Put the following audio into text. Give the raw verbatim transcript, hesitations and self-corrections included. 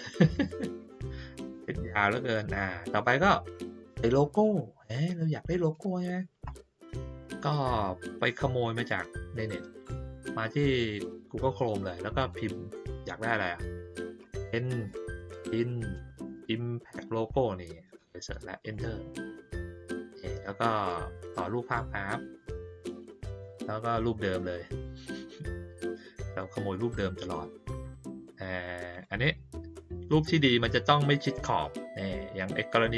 เป็นยาวเหลือเกินอ่าต่อไปก็ไอโลโก้เอ๊ะเราอยากได้โลโก้ใช่ไหมก็ไปขโมยมาจากในเน็ตมาที่ Google Chrome เลยแล้วก็พิมพ์อยากได้อะไรอ่ะ N in Impact Logo นี่ไปเสิร์ชแล้ว Enter แล้วก็ต่อรูปภาพครับแล้วก็รูปเดิมเลยเราขโมยรูปเดิมตลอดอ่าอันนี้รูปที่ดีมันจะต้องไม่ชิดขอบนี่อย่างกรณี